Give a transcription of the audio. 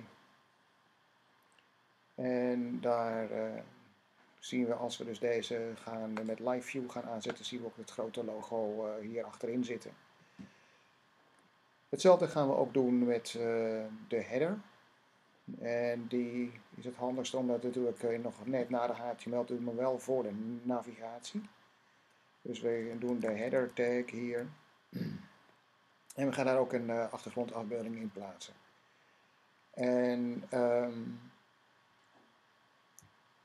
En daar zien we, als we dus deze met Live View gaan aanzetten, zien we ook het grote logo hier achterin zitten. Hetzelfde gaan we ook doen met de header. En die is het handigst omdat natuurlijk nog net na de HTML doen, maar wel voor de navigatie. Dus we doen de header tag hier. En we gaan daar ook een achtergrondafbeelding in plaatsen. En